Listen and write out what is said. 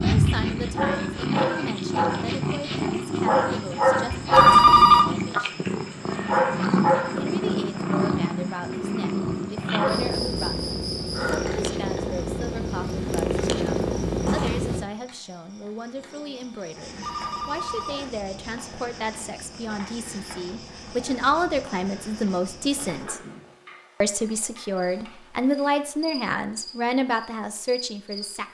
In a sign of the times, it may be mentioned that avoid these Catholic oaths just Henry VIII wore a band about his neck, a foreigner of the rough. Some of his bands were of silver cloth with buttons to them. Others, as I have shown, were wonderfully embroidered. Why should they there transport that sex beyond decency, which in all other climates is the most decent? To be secured, and with lights in their hands, ran about the house searching for the